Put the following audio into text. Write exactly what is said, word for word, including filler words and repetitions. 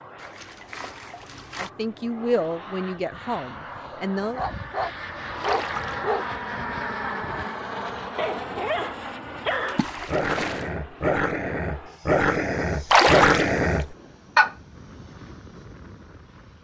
I think you will when you get home. And those